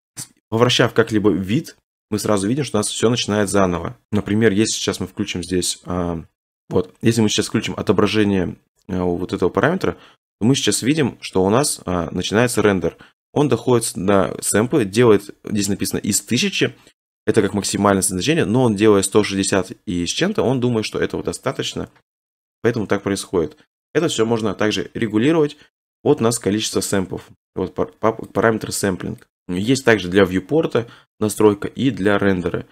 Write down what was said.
Повращав как-либо вид, мы сразу видим, что у нас все начинает заново. Например, если сейчас мы включим здесь, если мы сейчас включим отображение вот этого параметра, то мы сейчас видим, что у нас начинается рендер. Он доходит до сэмпла, делает, здесь написано из 1000, это как максимальное значение, но он делает 160 и с чем-то, он думает, что этого достаточно, поэтому так происходит. Это все можно также регулировать от нас количество сэмплов, вот параметр сэмплинг. Есть также для вьюпорта настройка и для рендера.